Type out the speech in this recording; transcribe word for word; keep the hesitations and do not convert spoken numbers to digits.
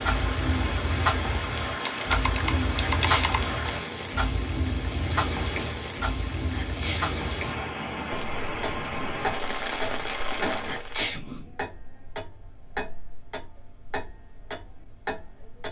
(no speech)